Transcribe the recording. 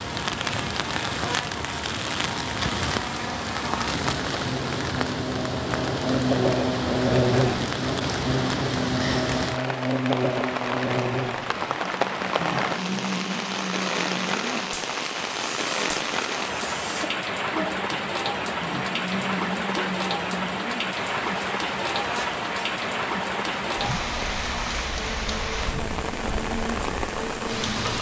(no speech)